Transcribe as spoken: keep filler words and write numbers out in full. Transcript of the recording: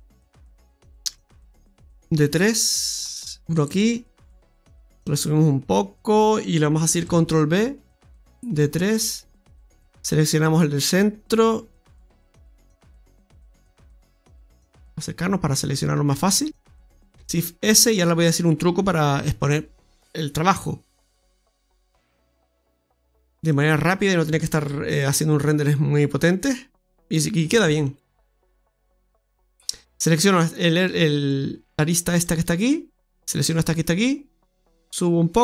de tres. Uno aquí. Lo subimos un poco y le vamos a decir control B. De tres. Seleccionamos el del centro. Acercarnos para seleccionarlo más fácil. Shift S y ahora le voy a decir un truco para exponer el trabajo de manera rápida y no tener que estar eh, haciendo un render muy potente. Y, y queda bien. Selecciono el, el, el arista esta que está aquí. Selecciono esta que está aquí. Subo un poco.